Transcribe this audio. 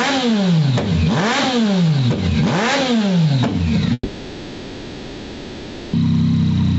(no speech)